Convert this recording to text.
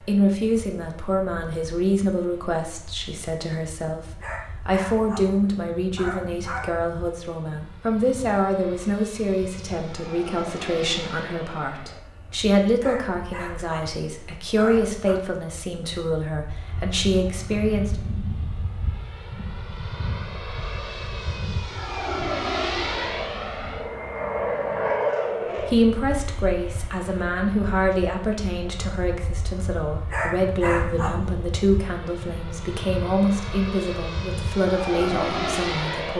In refusing that poor man his reasonable request, she said to herself, I foredoomed my rejuvenated girlhood's romance. From this hour there was no serious attempt at recalcitration on her part. She had little carking anxieties, a curious faithfulness seemed to rule her, and she experienced He impressed Grace as a man who hardly appertained to her existence at all. The red glow of the lamp and the 2 candle flames became almost invisible with the flood of late autumn sunlight that poured